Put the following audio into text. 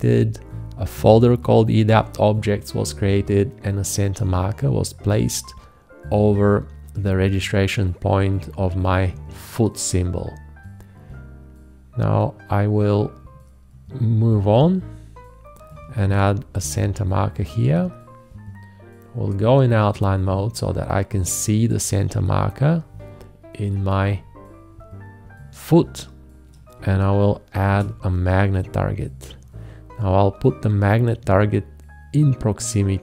selected, a folder called eDAPT objects was created, and a center marker was placed over the registration point of my foot symbol. Now I will move on and add a center marker here. We'll go in outline mode so that I can see the center marker in my foot, and I will add a magnet target. Now I'll put the magnet target in proximity